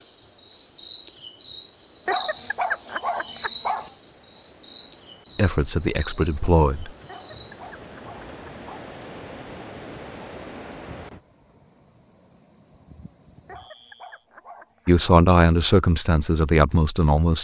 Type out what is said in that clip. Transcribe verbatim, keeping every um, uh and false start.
Efforts of the expert employed. You saw and I, under circumstances of the utmost enormous